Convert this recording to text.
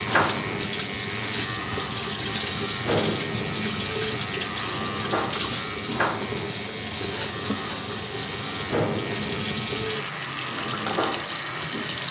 (no speech)